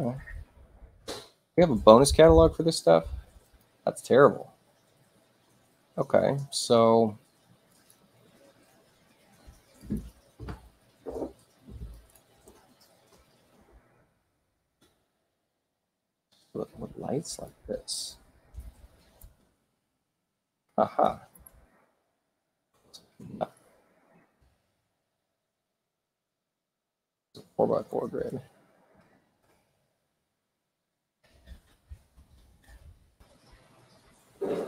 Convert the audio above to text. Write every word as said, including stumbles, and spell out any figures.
We have a bonus catalog for this stuff? That's terrible. Okay, so with, with lights like this. Aha. No. Four by four grid.